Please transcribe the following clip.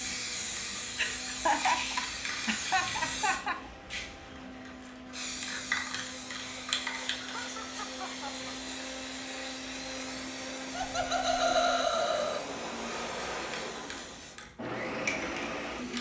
(no speech)